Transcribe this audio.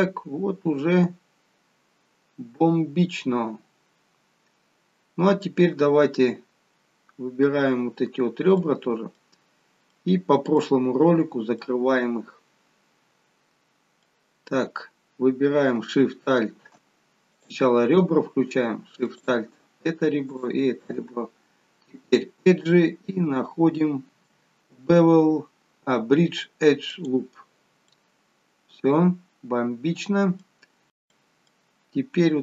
Так вот уже бомбично. Ну а теперь давайте выбираем вот эти вот ребра тоже. И по прошлому ролику закрываем их. Так, выбираем Shift-Alt. Сначала ребра включаем. Shift-Alt. Это ребро и это ребро. Теперь Edge и находим Bevel, Bridge Edge Loop. Все, бомбично. Теперь